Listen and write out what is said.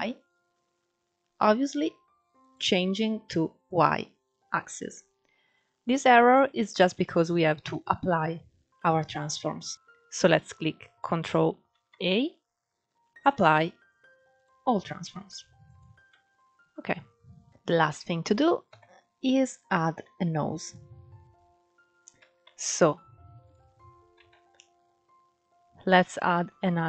obviously changing to y-axis. This error is just because we have to apply our transforms. So let's click Ctrl A, apply all transforms. Okay, the last thing to do is add a nose. So let's add another